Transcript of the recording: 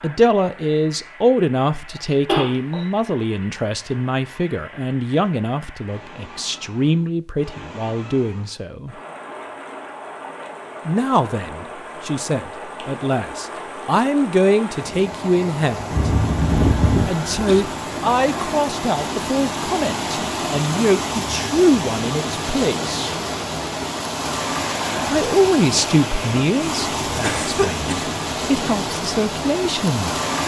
Adela is old enough to take a motherly interest in my figure, and young enough to look extremely pretty while doing so. "Now then," she said, at last, "I'm going to take you in hand." And so I crossed out the false comment and wrote the true one in its place. "I always stoop meals," I explained. "It helps the circulation."